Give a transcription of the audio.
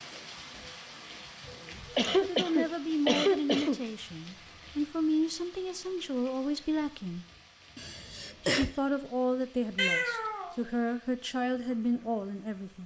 There will never be more than an imitation. And for me, something essential will always be lacking. She thought of all that they had lost. To her, her child had been all and everything.